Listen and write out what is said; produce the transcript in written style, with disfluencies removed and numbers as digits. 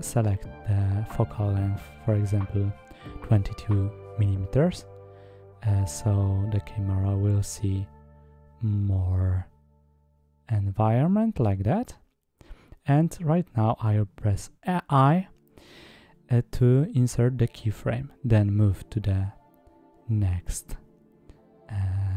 select the focal length, for example 22 millimeters, so the camera will see more environment like that. And right now I'll press I to insert the keyframe, then move to the next